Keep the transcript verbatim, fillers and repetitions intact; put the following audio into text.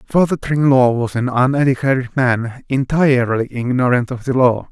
Father Tringlot was an uneducated man, entirely ignorant of the law.